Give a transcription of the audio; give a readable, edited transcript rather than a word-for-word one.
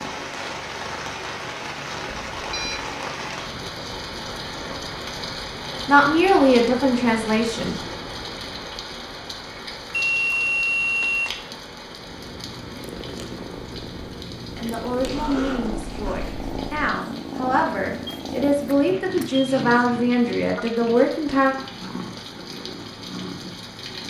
Not merely a different translation. And the original meaning is joy. Now, however, it is believed that the Jews of Alexandria did the work in time.